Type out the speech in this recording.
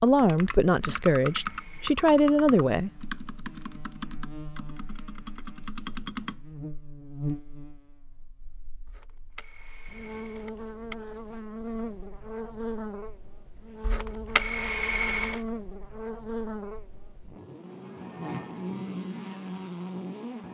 Alarmed, but not discouraged, she tried it another way.